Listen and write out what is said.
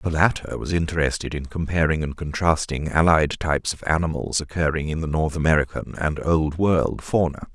The latter was interested in comparing and contrasting allied types of animals occurring in the North American and Old World fauna.